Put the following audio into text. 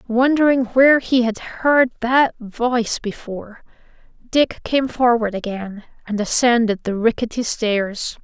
wondering where he had heard that voice before. Dick came forward again and ascended the rickety stairs.